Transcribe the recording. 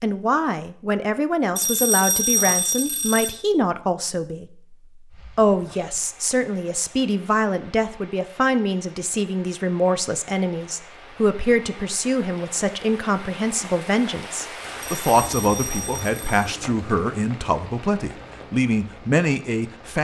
And why, when everyone else was allowed to be ransomed, might he not also be? Oh yes, certainly a speedy, violent death would be a fine means of deceiving these remorseless enemies, who appeared to pursue him with such incomprehensible vengeance. The thoughts of other people had passed through her in tolerable plenty, leaving many a